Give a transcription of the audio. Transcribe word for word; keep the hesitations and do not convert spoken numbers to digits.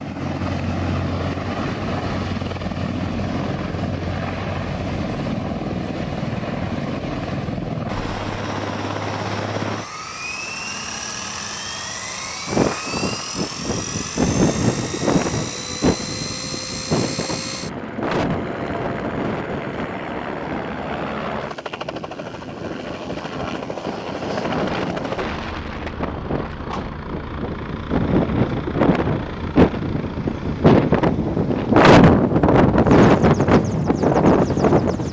(no speech)